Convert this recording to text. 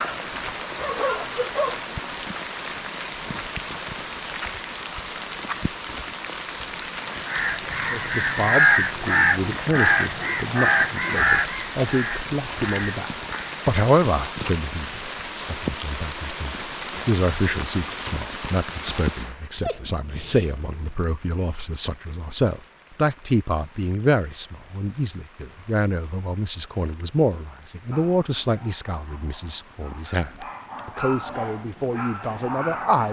Es bespaart sig både knällsist och nackenslägget, als ik klappte him on the back. "But however," said he, stepping from back and forth, "these are official secrets, Mark, not spoken, except, as I may say, among the parochial officers such as ourselves." Black Teapot, being very small and easily filled, ran over while Mrs. Corney was moralizing, and the water slightly scalded Mrs. Corney's hand. "A cold scuttle before you, daughter, mother. I